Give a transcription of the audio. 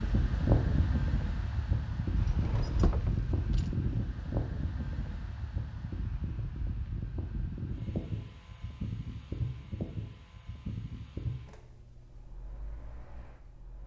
(no speech)